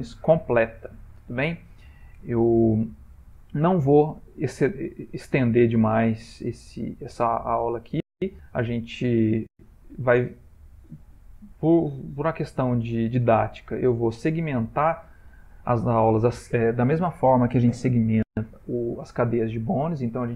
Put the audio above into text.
completa, tudo bem? Eu não vou estender demais essa aula aqui. A gente vai, por uma questão de didática, eu vou segmentar as aulas da mesma forma que a gente segmenta as cadeias de Bones. Então a gente